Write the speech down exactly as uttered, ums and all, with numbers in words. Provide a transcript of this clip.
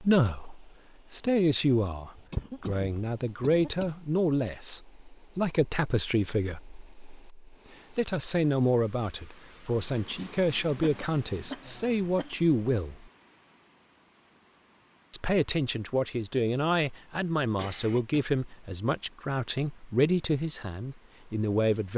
No, stay as you are, growing neither greater nor less, like a tapestry figure. Let us say no more about it, for Sanchica shall be a countess, say what you will. Pay attention to what he is doing, and I and my master will give him as much grouting ready to his hand in the way of adventure